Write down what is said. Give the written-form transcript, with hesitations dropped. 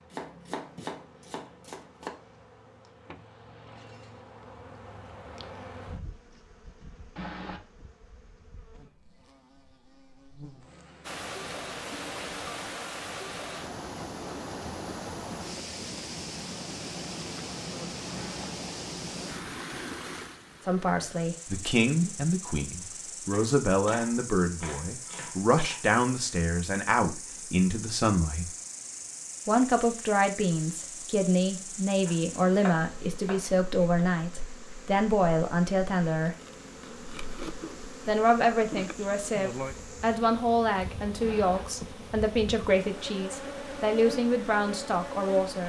Some parsley. The king and the queen, Rosabella and the bird boy, rushed down the stairs and out into the sunlight. 1 cup of dried beans, kidney, navy, or lima is to be soaked overnight. Then boil until tender. Then rub everything through a sieve. Add 1 whole egg and 2 yolks and a pinch of grated cheese, diluting with brown stock or water.